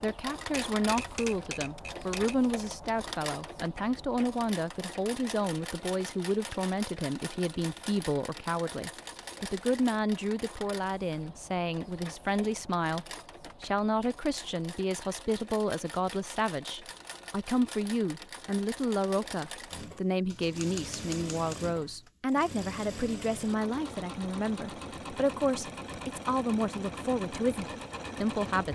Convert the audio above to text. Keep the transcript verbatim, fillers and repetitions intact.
Their captors were not cruel to them, for Reuben was a stout fellow, and thanks to Onawanda could hold his own with the boys who would have tormented him if he had been feeble or cowardly. But the good man drew the poor lad in, saying, with his friendly smile, "Shall not a Christian be as hospitable as a godless savage? I come for you, and little La Roca," the name he gave Eunice, meaning wild rose. "And I've never had a pretty dress in my life that I can remember. But of course, it's all the more to look forward to, isn't it?" Simple habits.